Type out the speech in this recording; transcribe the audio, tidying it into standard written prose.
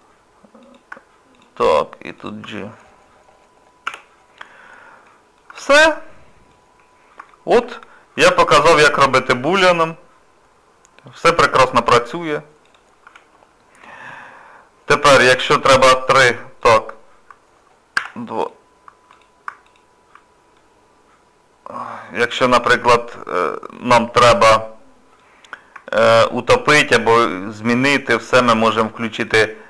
Так, і тут G. Все. От, я показав, як робити буліаном. Все прекрасно працює. Тепер, якщо треба 3, так, 2. Якщо, наприклад, нам треба утопити або змінити, все ми можемо включити